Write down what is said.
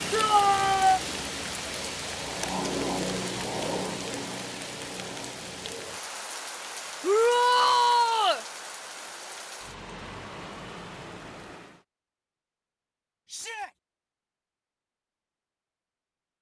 (no speech)